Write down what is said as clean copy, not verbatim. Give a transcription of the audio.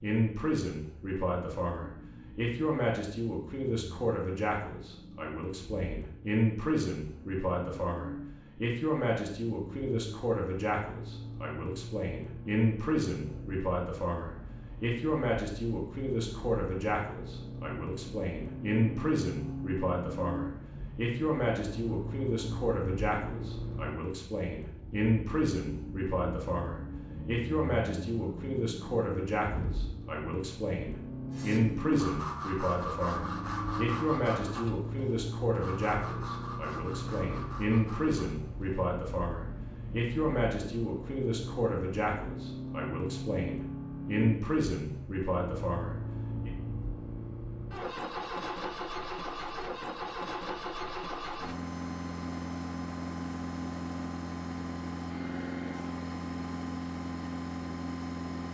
"In prison," replied the farmer. "If your majesty will clear this court of the jackals, I will explain." "In prison," replied the farmer. "If your majesty will clear this court of the jackals, I will explain." "In prison," replied the farmer. "If your majesty will clear this court of the jackals, I will explain." "In prison," replied the farmer. "If your majesty will clear this court of the jackals, I will explain." "In prison," replied the farmer. "If your majesty will clear this court of the jackals, I will explain." "In prison," replied the farmer. "If your majesty will clear this court of the jackals, I will explain." "In prison," replied the farmer. "If your majesty will clear this court of the jackals, I will explain." "In prison," replied the farmer.